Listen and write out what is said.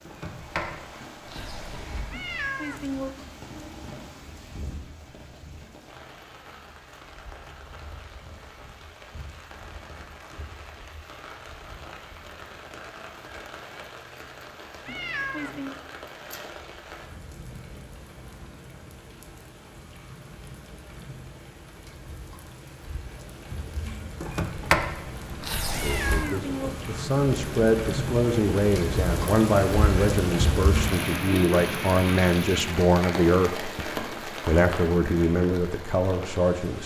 The sun spread, disclosing rays as, one by one, regiments burst into view like armed men just born of the earth. And afterward he remembered that the color of Sergeant